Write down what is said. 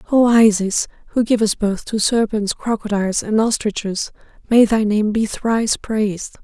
O Isis, who givest birth to serpents, crocodiles, and ostriches, may thy name be thrice praised.